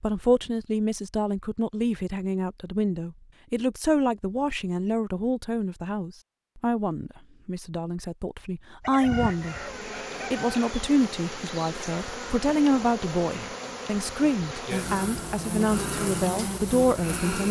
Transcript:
but unfortunately Mrs. Darling could not leave it hanging out the window. It looked so like the washing and lowered the whole tone of the house. "I wonder," Mr. Darling said thoughtfully. "I wonder." It was an opportunity, his wife thought, for telling him about the boy. Things screamed, and, as if announced through a bell, the door opened and